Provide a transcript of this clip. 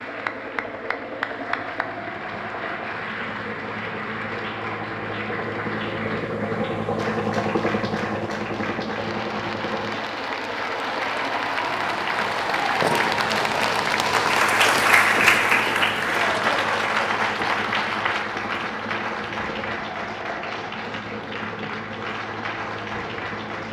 (no speech)